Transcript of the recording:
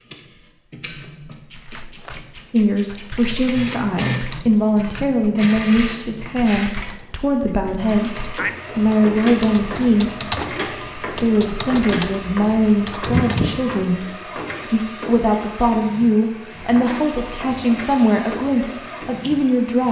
Fingers were shielding his eyes. Involuntarily, the man reached his hand toward the bowed head. No matter where Danny seemed, they were the center of an admiring crowd of children. Without the thought of you, and the hope of catching somewhere a glimpse of even your dress,